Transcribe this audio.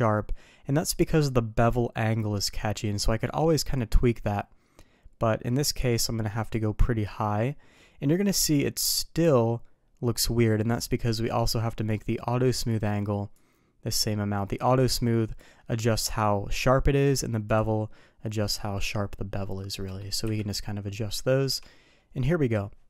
sharp, and that's because the bevel angle is catchy, and so I could always kind of tweak that. But in this case, I'm going to have to go pretty high, and you're going to see it still looks weird, and that's because we also have to make the auto smooth angle the same amount. The auto smooth adjusts how sharp it is, and the bevel adjusts how sharp the bevel is really. So we can just kind of adjust those, and here we go.